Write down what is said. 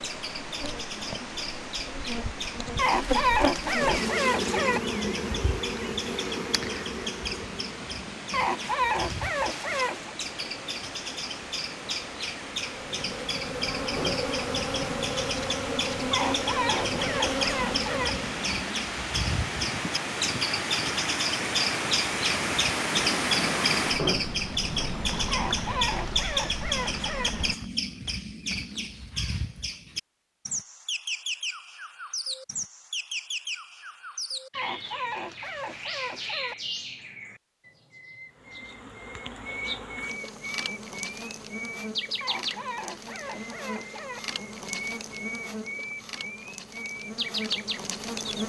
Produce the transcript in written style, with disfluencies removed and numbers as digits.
(no speech)